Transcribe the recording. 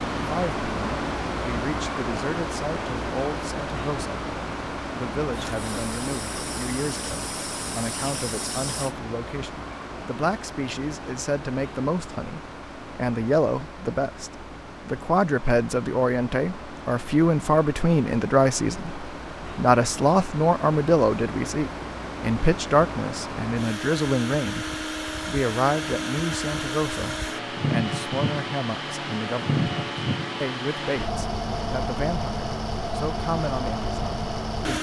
We reached the deserted site of Old Santa Rosa, the village having been removed a few years ago on account of its unhealthy location. The black species is said to make the most honey, and the yellow the best. The quadrupeds of the Oriente are few and far between in the dry season. Not a sloth nor armadillo did we see. In pitch darkness and in a drizzling rain, we arrived at New Santa Rosa and swung our hammocks in the government house, with Bates, that the vampire, so common on the Amazon, is